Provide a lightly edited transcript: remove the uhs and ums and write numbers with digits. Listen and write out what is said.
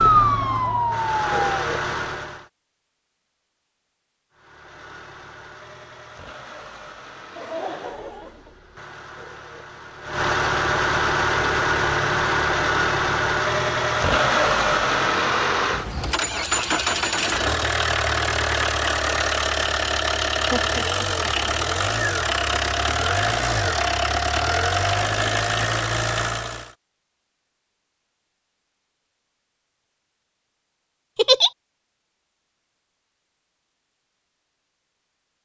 (no speech)